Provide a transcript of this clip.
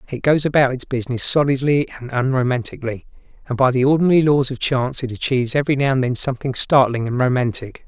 It goes about its business solidly and unromantically, and by the ordinary laws of chance it achieves every now and then something startling and romantic.